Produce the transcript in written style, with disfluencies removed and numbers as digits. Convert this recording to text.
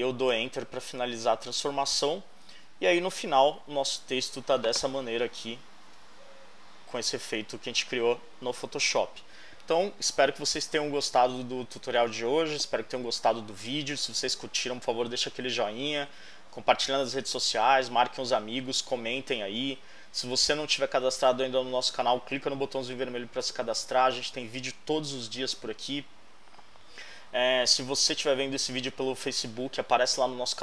Eu dou Enter para finalizar a transformação. E aí no final o nosso texto está dessa maneira aqui, com esse efeito que a gente criou no Photoshop. Então espero que vocês tenham gostado do tutorial de hoje, espero que tenham gostado do vídeo. Se vocês curtiram, por favor, deixa aquele joinha, compartilhando nas redes sociais, marquem os amigos, comentem aí. Se você não tiver cadastrado ainda no nosso canal, clica no botãozinho vermelho para se cadastrar. A gente tem vídeo todos os dias por aqui. Se você estiver vendo esse vídeo pelo Facebook, aparece lá no nosso canal.